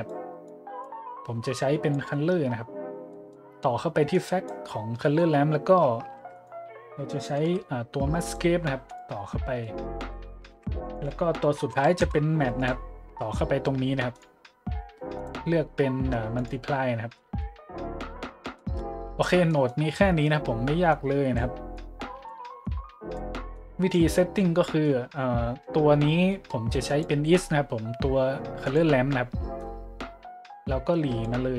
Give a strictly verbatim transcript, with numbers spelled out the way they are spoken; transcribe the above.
ผมจะใช้เป็น color นะครับต่อเข้าไปที่ fact ของ color lamp แล้วก็เราจะใช้ตัว mascape นะครับต่อเข้าไปแล้วก็ตัวสุดท้ายจะเป็น matte นะครับต่อเข้าไปตรงนี้นะครับเลือกเป็น multiply นะครับโอเคโหนดนี้แค่นี้นะผมไม่ยากเลยนะครับวิธี setting ก็คือเอ่อตัวนี้ผมจะใช้เป็น is นะครับผมตัว color lamp นะครับแล้วก็หลีมาเลย